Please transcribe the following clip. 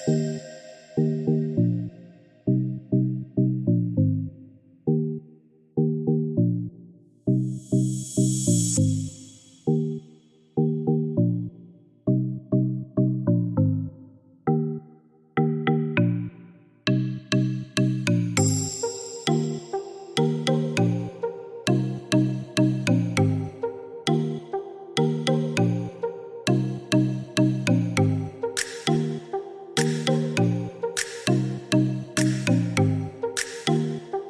(no speech)